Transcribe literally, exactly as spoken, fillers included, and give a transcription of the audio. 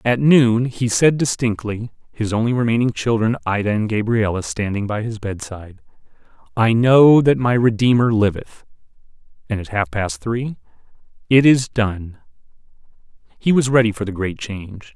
At noon, he said distinctly, his only remaining children, Ida and Gabriella, standing by his bedside, "I know that my Redeemer liveth." And at half past three, "It is done." He was ready for the great change.